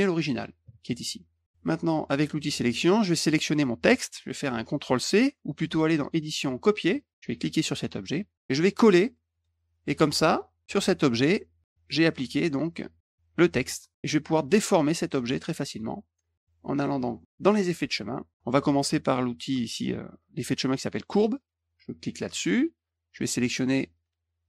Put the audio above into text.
l'original, qui est ici. Maintenant, avec l'outil sélection, je vais sélectionner mon texte, je vais faire un CTRL-C, ou plutôt aller dans édition, copier, je vais cliquer sur cet objet, et je vais coller, et comme ça, sur cet objet, j'ai appliqué donc le texte. Et je vais pouvoir déformer cet objet très facilement, en allant dans les effets de chemin. On va commencer par l'outil ici, l'effet de chemin qui s'appelle courbe, je clique là-dessus, je vais sélectionner